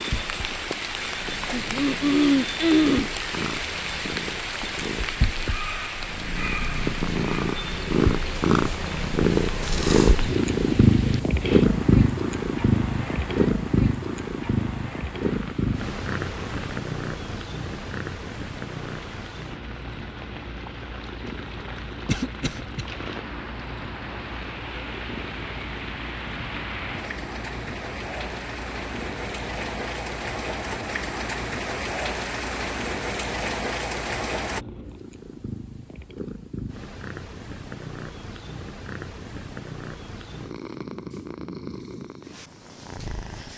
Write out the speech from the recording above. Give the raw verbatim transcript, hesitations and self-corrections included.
(no speech)